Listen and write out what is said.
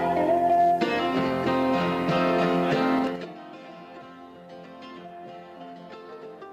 (no speech)